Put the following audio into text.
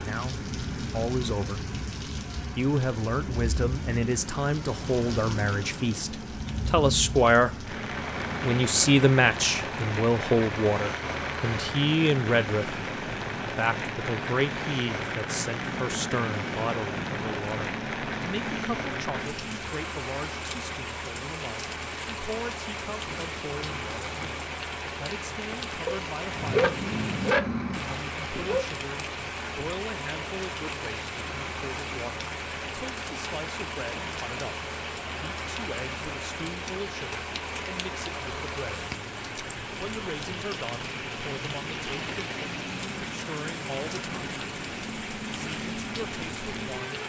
Now, all is over. You have learnt wisdom, and it is time to hold our marriage feast. Tell us, squire, when you see the match in Will Hold Water, and he and Redruth back with a great heave that sent her stern bodily from the water. Make a cup of chocolate, grate a large teaspoonful in a mug, and pour a teacup of boiling water on it. Let it stand covered by the fire a few minutes, when you can put in sugar. Boil a handful of good grapes in a quart of water. Toast a slice of bread and cut it up. Beat 2 eggs with a spoonful of sugar, and mix it with the bread. When the raisins are done, pour them on the cake quickly, stirring all the time. Season to your taste with wine,